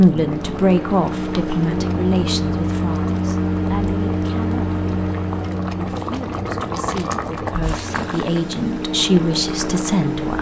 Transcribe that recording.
England to break off diplomatic relations with France, and it cannot refuse to receive or curse the agent she wishes to send to us.